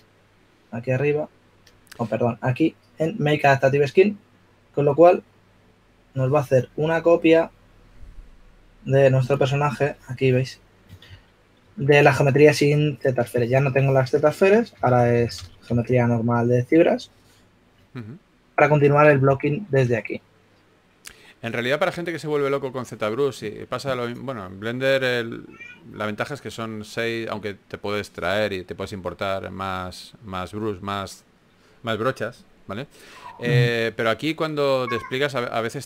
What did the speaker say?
aquí arriba, aquí en Make Adaptive Skin, con lo cual nos va a hacer una copia de nuestro personaje, aquí veis, de la geometría sin Z-esferas. Ya no tengo las Z-esferas, ahora es geometría normal de fibras, para continuar el blocking desde aquí. En realidad, para gente que se vuelve loco con ZBrush y pasa lo mismo, bueno, en Blender la ventaja es que son 6, aunque te puedes traer y te puedes importar más brush, más brochas, ¿vale? Pero aquí cuando despliegas a veces